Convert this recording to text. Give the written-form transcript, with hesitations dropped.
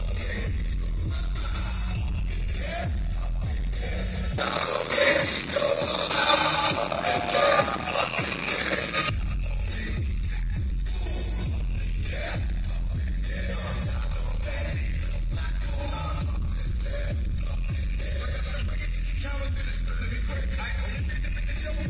(no speech)